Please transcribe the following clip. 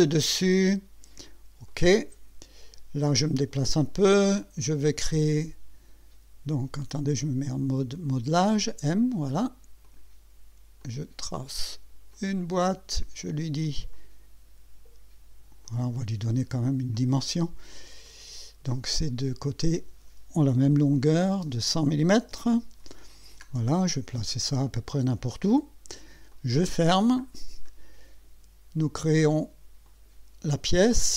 dessus. OK. Là, je me déplace un peu. Je vais créer... Donc, attendez, je me mets en mode modelage. M, voilà. Je trace une boîte. Je lui dis... Voilà, on va lui donner quand même une dimension. Donc, ces deux côtés ont la même longueur de 100 mm. Voilà, je vais placer ça à peu près n'importe où. Je ferme. Nous créons la pièce.